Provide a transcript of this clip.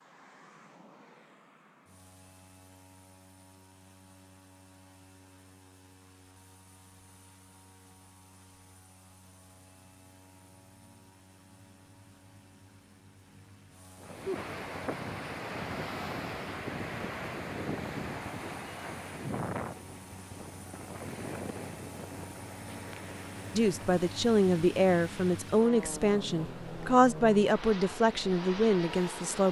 Produced by the chilling of the air from its own expansion, caused by the upward deflection of the wind against the slope.